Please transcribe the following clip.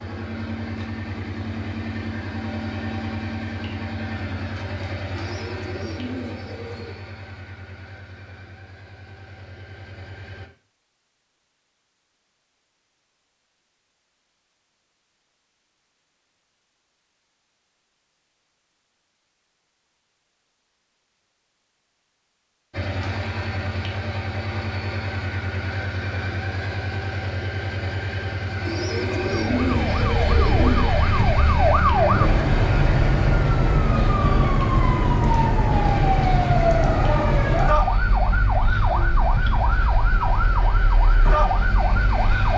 (no speech)